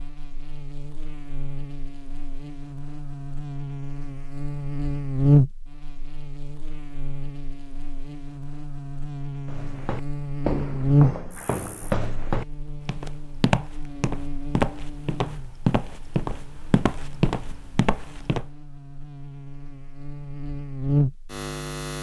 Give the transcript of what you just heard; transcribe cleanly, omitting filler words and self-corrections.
(no speech)